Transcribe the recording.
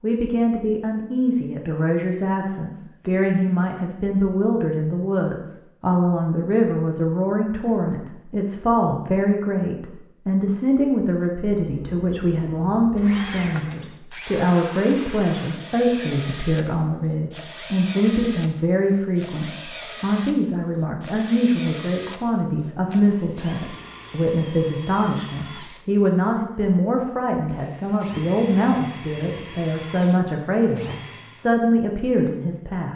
We began to be uneasy at Derosier's absence, fearing he might have been bewildered in the woods. All along the river was a roaring torrent, its fall very great, and descending with a rapidity to which we had long been strangers. To our great pleasure, oak trees appeared on the ridge, and soon became very frequent. On these I remarked unusually great quantities of mistletoe. Witness his astonishment. He would not have been more frightened had some of the old mountain spirits they are so much afraid of suddenly appeared in his path.